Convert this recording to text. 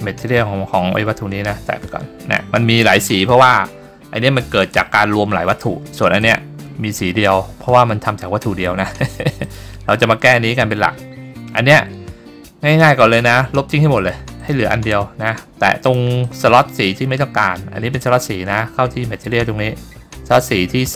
เมทเทียลของไอ้วัตถุนี้นะแตะไปก่อนนะมันมีหลายสีเพราะว่าไอ้นี่มันเกิดจากการรวมหลายวัตถุส่วนอันเนี้ยมีสีเดียวเพราะว่ามันทำจากวัตถุเดียวนะ เราจะมาแก้นี้กันเป็นหลักอันเนี้ยง่ายๆก่อนเลยนะลบทิ้งให้หมดเลยให้เหลืออันเดียวนะแต่ตรงสล็อตสีที่ไม่ต้องการอันนี้เป็นสล็อตสีนะเข้าที่ Material ตรงนี้สล็อตสีที่